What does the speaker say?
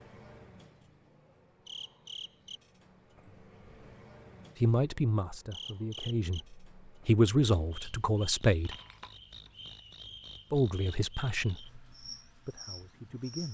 He might be master of the occasion. He was resolved to call a spade. Boldly of his passion. But how was he to begin?